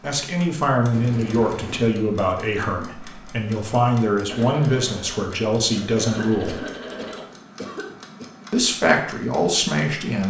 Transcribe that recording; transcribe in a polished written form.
Ask any fireman in New York to tell you about Ahern, and you'll find there is one business where jealousy doesn't rule. This factory all smashed in